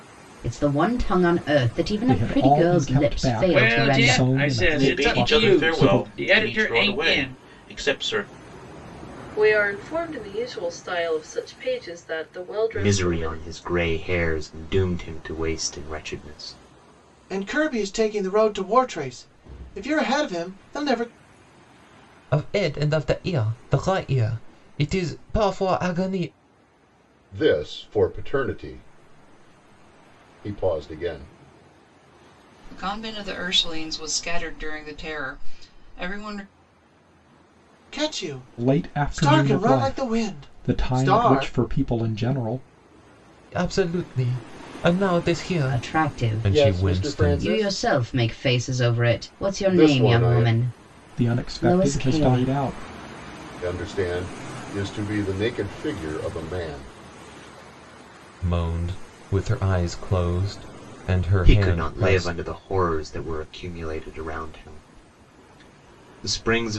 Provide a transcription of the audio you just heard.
It's the one tongue on earth that even a pretty girl's lips fail to render. Yeah, I says it's up to you. The editor ain't in. Except, sir. We are informed in the usual style of such pages that the well-dressed misery on his grey hairs doomed him to waste and wretchedness. And Kirby is taking the road to Wartrace. If you're ahead of him, he'll never... Of it and of the ear, the right ear. It is powerful agony. This for paternity. He paused again. The convent of the Ursulines was scattered during the Terror. Everyone... Catch you! Late afternoon Star can run like the wind. The time at which for people in general. Absolutely. And now this here. Attractive. And yes, she winced. You yourself make faces over it. What's your name, young woman? The unexpected has died out. I understand, is to be the naked figure of a man. Moaned, with her eyes closed, and her hand... He could not live under the horrors that were accumulated around him. The springs